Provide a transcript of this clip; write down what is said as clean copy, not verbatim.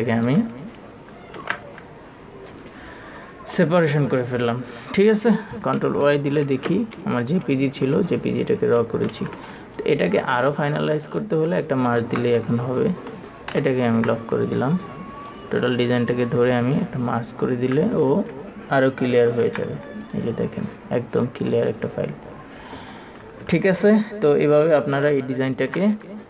আমি সেপারেশন করে ফেললাম ঠিক আছে কন্ট্রোল ওয়াই দিলে দেখি আমার জেপিজি ছিল জেপিজিটাকে র করেছি তো এটাকে আরো ফাইনালাইজ করতে হলে একটা মার্জ দিলে এখন হবে এটাকে আমি লক করে দিলাম টোটাল ডিজাইনটাকে ধরে আমি একটা মার্জ করে দিলে ও আরো ক্লিয়ার হয়ে যাবে এই যে দেখেন একদম ক্লিয়ার একটা ফাইল ঠিক আছে তো এইভাবে আপনারা এই ডিজাইনটাকে